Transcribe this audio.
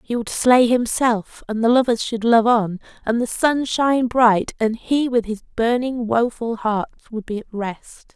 He would slay himself, and the lovers should love on, and the sun shine bright, and he with his burning, woeful heart would be at rest.